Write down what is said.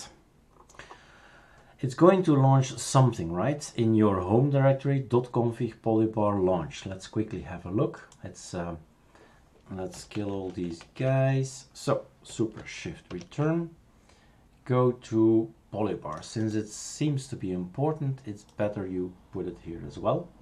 It's going to launch something, right? In your home directory, .config polybar launch. Let's quickly have a look. Let's kill all these guys. So, super shift return. Go to polybar. Since it seems to be important, it's better you put it here as well.